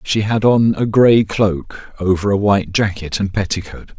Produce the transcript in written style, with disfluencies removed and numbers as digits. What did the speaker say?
She had on a grey cloak over a white jacket and petticoat.